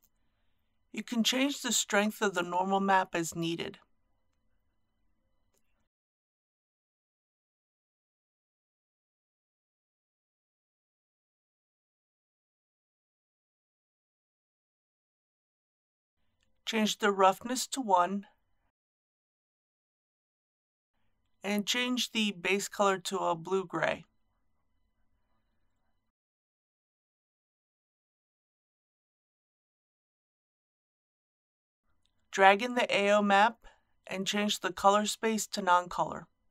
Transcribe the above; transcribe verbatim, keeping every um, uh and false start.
You can change the strength of the normal map as needed. Change the roughness to one, and change the base color to a blue-gray. Drag in the A O map and change the color space to non-color.